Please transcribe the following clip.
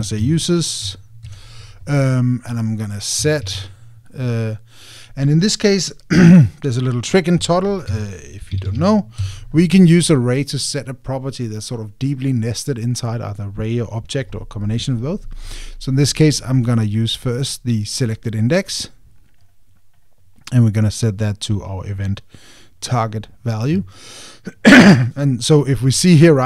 say uses, and I'm going to set, and in this case, there's a little trick in Toddle. If you don't know, we can use array to set a property that's sort of deeply nested inside either array or object or a combination of both. So in this case, I'm going to use first the selected index, and we're going to set that to our event target value. And so if we see here,